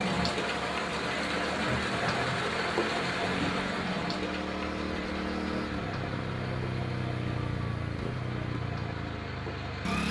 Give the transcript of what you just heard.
(no speech)